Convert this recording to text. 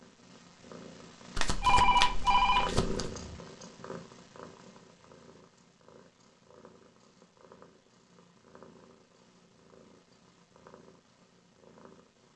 (no speech)